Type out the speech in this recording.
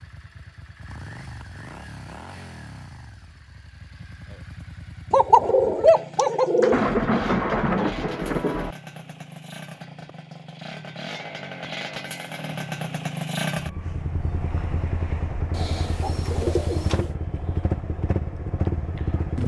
(no speech)